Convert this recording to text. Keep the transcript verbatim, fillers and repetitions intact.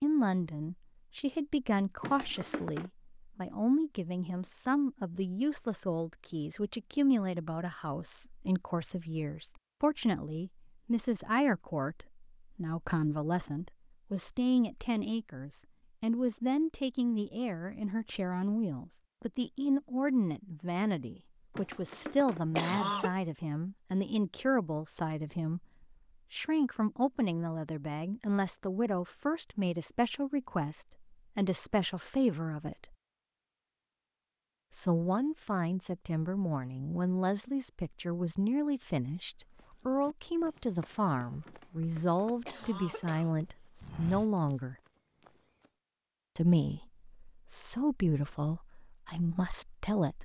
In London, she had begun cautiously by only giving him some of the useless old keys which accumulate about a house in course of years. Fortunately, Missus Eyrecourt, now convalescent, was staying at Ten Acres, and was then taking the air in her chair on wheels. But the inordinate vanity, which was still the mad side of him and the incurable side of him, shrank from opening the leather bag unless the widow first made a special request and a special favor of it. So one fine September morning, when Leslie's picture was nearly finished, Earl came up to the farm, resolved to be silent no longer. To me, so beautiful, I must tell it.